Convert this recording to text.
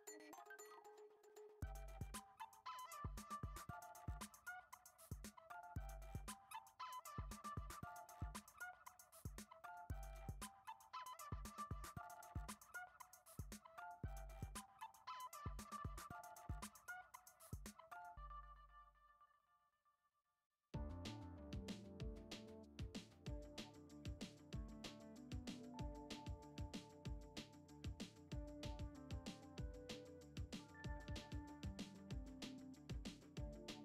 (no speech)